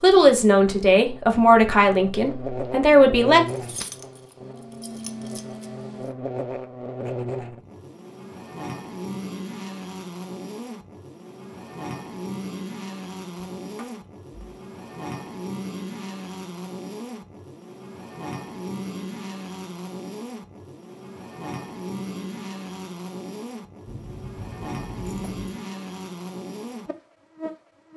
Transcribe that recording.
Little is known today of Mordecai Lincoln, and there would be